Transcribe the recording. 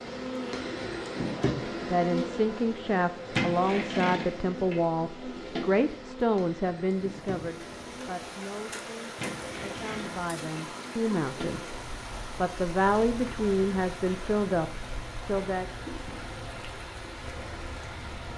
that in sinking shafts alongside the temple wall, great stones have been discovered, but no stones are found by them to mountains. But the valley between has been filled up, so that